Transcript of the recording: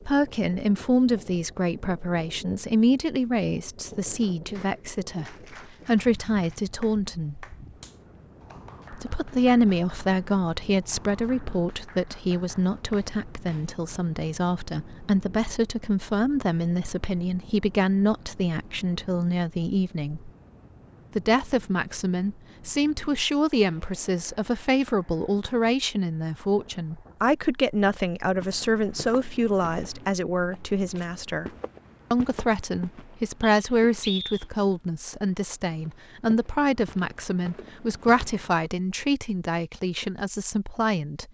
Perkin, informed of these great preparations, immediately raised the siege of Exeter, and retired to Taunton. To put the enemy off their guard, he had spread a report that he was not to attack them till some days after, and the better to confirm them in this opinion, he began not the action till near the evening. The death of Maximin seemed to assure the empresses of a favourable alteration in their fortune. I could get nothing out of a servant so feudalized, as it were, to his master. No longer threatened, his prayers were received with coldness and disdain, and the pride of Maximin was gratified in treating Diocletian as a suppliant